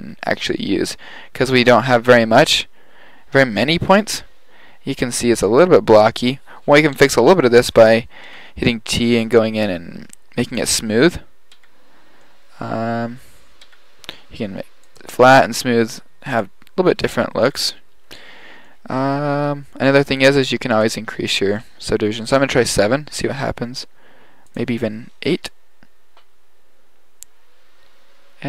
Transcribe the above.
actually use. Because we don't have very many points, you can see it's a little bit blocky. Well, you can fix a little bit of this by hitting T and going in and making it smooth. You can make flat and smooth have a little bit different looks. Another thing is you can always increase your subdivision. So I'm going to try 7, see what happens. Maybe even 8.